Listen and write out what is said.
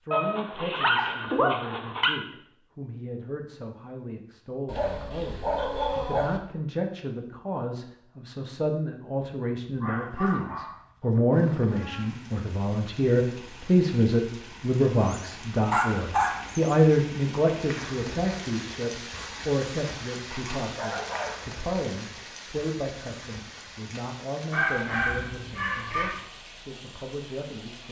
Throwing a prejudice in favor of the Duke, whom he had heard so highly extolled in college, he could not conjecture the cause of so sudden an alteration in their opinions. For more information, or to volunteer, please visit LibriVox.org. He either neglected to attack these ships, or attempted it too promptly. The Parliament, swayed by custom, would not augment their number and return to sources, so that the public revenues